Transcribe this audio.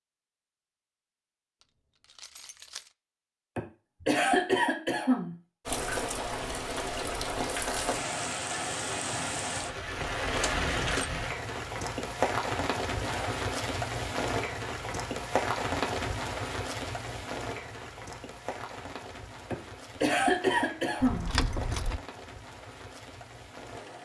(no speech)